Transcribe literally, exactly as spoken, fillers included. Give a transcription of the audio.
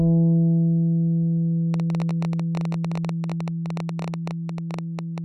(no speech)